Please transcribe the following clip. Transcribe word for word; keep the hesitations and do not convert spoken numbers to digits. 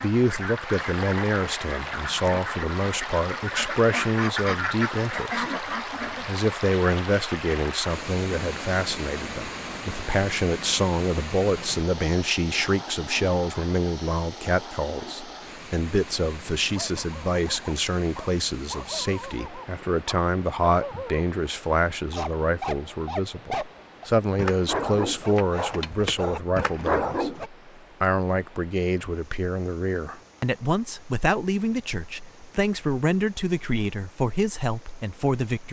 The youth looked at the men nearest him and saw, for the most part, expressions of deep interest, as if they were investigating something that had fascinated them. With the passionate song of the bullets and the banshee shrieks of shells were mingled loud catcalls and bits of facetious advice concerning places of safety. After a time, the hot, dangerous flashes of the rifles were visible. Suddenly, those close forests would bristle with rifle barrels. Iron-like brigades would appear in the rear. And at once, without leaving the church, thanks were rendered to the Creator for his help and for the victory.